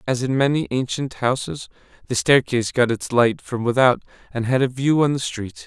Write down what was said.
As in many ancient houses, the staircase got its light from without and had a view on the street.